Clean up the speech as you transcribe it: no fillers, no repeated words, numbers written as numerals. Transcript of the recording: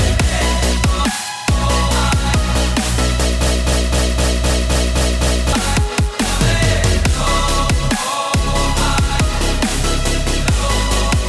(no speech)